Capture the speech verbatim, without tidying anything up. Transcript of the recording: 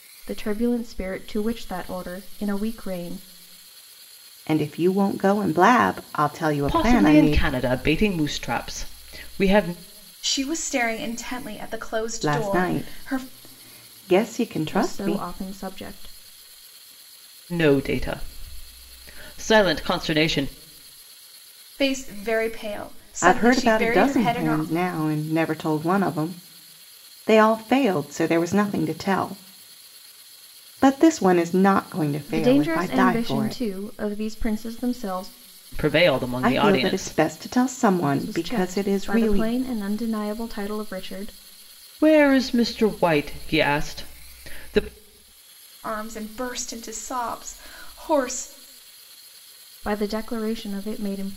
the turbulent spirit to which that order, in a weak reign. And if you won't go and blab, I'll tell you a Possibly plan I in need. Canada, baiting moose traps. We have... She was staring intently at the closed Last door. Last night. Her... Guess you can trust so me. So often subject. No data. Silent consternation. Face very pale. Suddenly I've heard about a dozen plans her... now and never told one of them. They all failed, so there was nothing to tell. But this one is not going to fail if I die for it. The dangerous ambition, too, of these princes themselves prevailed among the audience. I feel that it's best to tell someone because it is really... by the plain and undeniable title of Richard. Where is Mister White? He asked. The arms and burst into sobs, hoarse. By the declaration of it made him